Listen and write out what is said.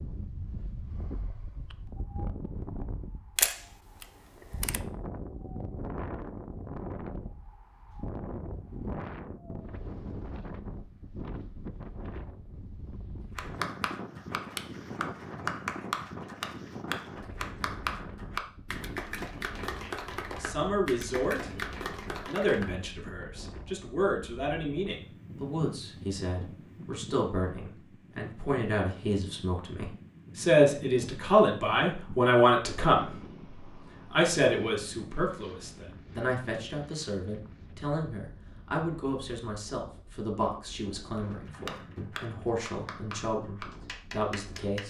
Summer resort? Another invention of hers. Just words without any meaning. The woods, he said, were still burning, and pointed out a haze of smoke to me. Says it is to call it by when I want it to come. I said it was superfluous then. Then I fetched out the servant, telling her I would go upstairs myself for the box she was clamoring for, and Horschel and Children. That was the case.